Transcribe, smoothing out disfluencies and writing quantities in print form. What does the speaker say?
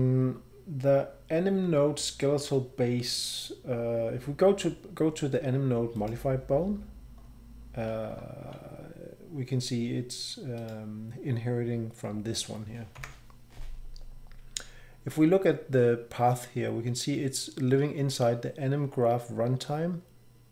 The AnimNode skeletal base, if we go to the AnimNode modify bone, we can see it's inheriting from this one here. If we look at the path here, we can see it's living inside the AnimGraph runtime